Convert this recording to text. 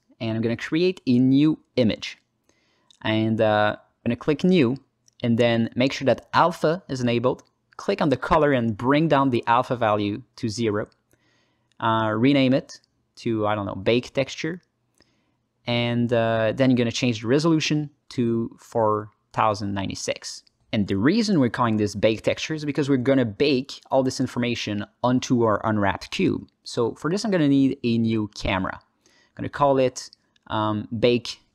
and I'm going to create a new image. And I'm going to click New, and then make sure that Alpha is enabled. Click on the color and bring down the alpha value to 0. Rename it to, I don't know, Bake Texture. And then you're going to change the resolution to 4096. And the reason we're calling this Bake Texture is because we're going to bake all this information onto our unwrapped cube. So for this, I'm going to need a new camera. I'm going to call it Bake